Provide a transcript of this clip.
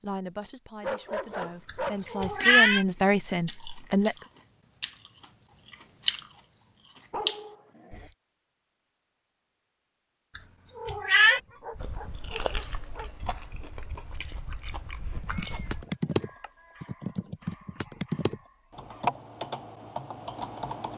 Line a buttered pie dish with the dough, then slice 3 onions very thin and let